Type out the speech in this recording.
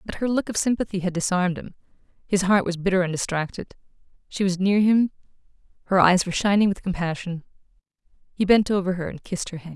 but her look of sympathy had disarmed him. His heart was bitter and distracted. She was near him. Her eyes were shining with compassion. He bent over her and kissed her hand.